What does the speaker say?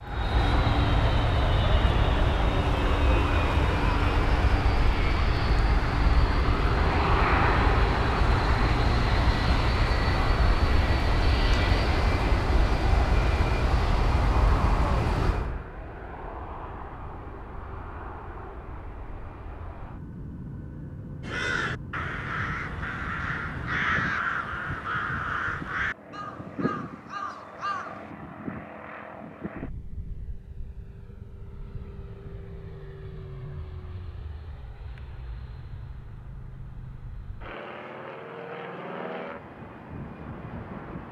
(no speech)